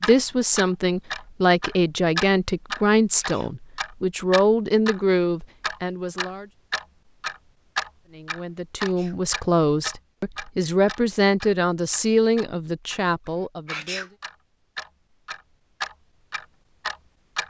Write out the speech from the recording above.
This was something like a gigantic grindstone, which rolled in the groove and was large when the tomb was closed. Is represented on the ceiling of the chapel of the building.